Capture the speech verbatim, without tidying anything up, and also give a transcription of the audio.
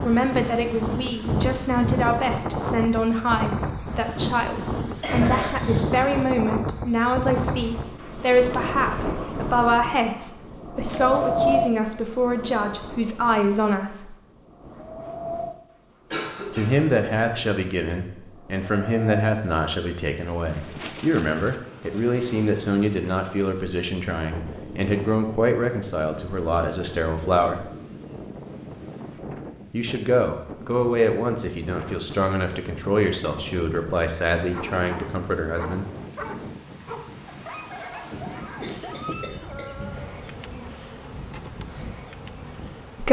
Remember that it was we just now did our best to send on high that child, and that at this very moment, now as I speak, there is perhaps, above our heads, a soul accusing us before a judge whose eye is on us. To him that hath shall be given, and from him that hath not shall be taken away. You remember, it really seemed that Sonia did not feel her position trying, and had grown quite reconciled to her lot as a sterile flower. You should go. Go away at once if you don't feel strong enough to control yourself, she would reply sadly, trying to comfort her husband.